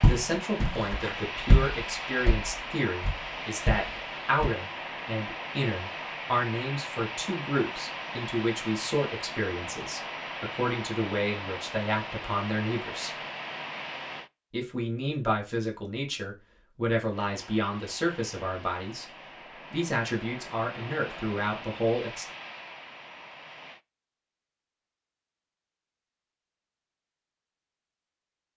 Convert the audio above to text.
The central point of the pure experience theory is that outer and inner are names for two groups into which we sort experiences, according to the way in which they act upon their neighbors. If we mean by physical nature whatever lies beyond the surface of our bodies, these attributes are inert throughout the whole